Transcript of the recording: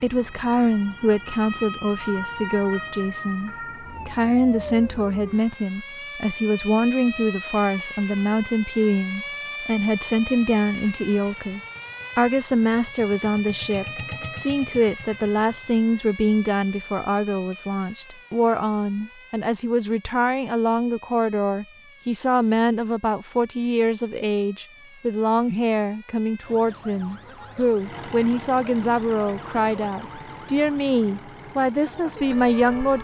It was Chiron who had counseled Orpheus to go with Jason. Chiron the centaur had met him as he was wandering through the forest on the mountain Pelion, and had sent him down into Iolcus. Argus the master was on the ship, seeing to it that the last things were being done before Argo was launched. Wore on, and as he was retiring along the corridor he saw a man of about 40 years of age, with long hair, coming towards him, who, when he saw Genzaburô, cried out, "Dear me! Why, this must be my young lord